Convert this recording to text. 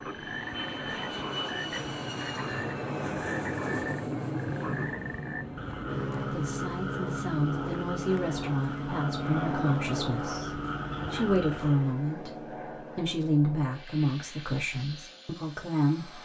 The sights and sounds of the noisy restaurant passed from her consciousness. She waited for a moment. Then she leaned back amongst the cushions. Uncle Clem